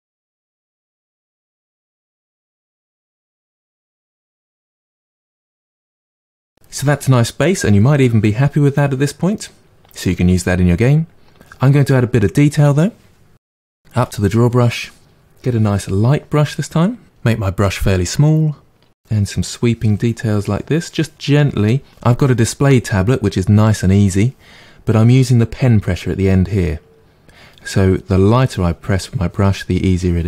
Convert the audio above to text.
So that's a nice base, and you might even be happy with that at this point, so you can use that in your game. I'm going to add a bit of detail though. Up to the draw brush, get a nice light brush this time, make my brush fairly small, and some sweeping details like this, just gently. I've got a display tablet which is nice and easy, but I'm using the pen pressure at the end here. So the lighter I press with my brush, the easier it is.